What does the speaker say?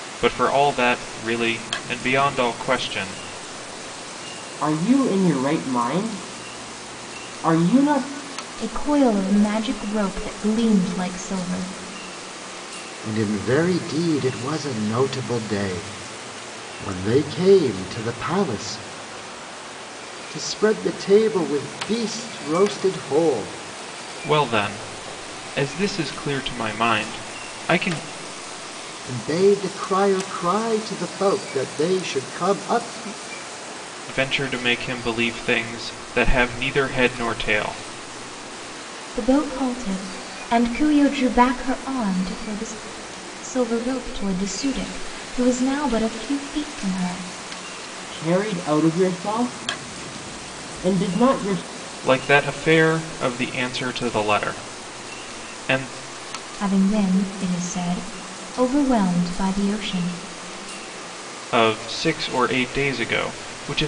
But for all that, really, and beyond all question... Are you in your right mind? Are you not... A coil of magic rope that gleamed like silver. And in very deed it was a notable day, when they came to the palace, to spread the table with beasts roasted whole. Well then, as this is clear to my mind, I can... And bade the crier cry to the folk that they should come up... Venture to make him believe things that have neither head nor tail. The boat halted, and Kuyo drew back her arm to throw the silver rope toward the Sudic, who was now but a few feet from her. Carried out of yourself? And did not your... Like that affair of the answer to the letter. And... Having been, it is said, overwhelmed by the ocean. Of 6 or 8 days ago, which